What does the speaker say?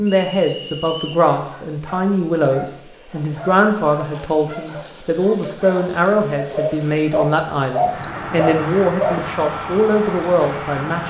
their heads above the grass and tiny willows, and his grandfather had told him that all the stone arrowheads had been made on that island, and in war had been shot all over the world by matchless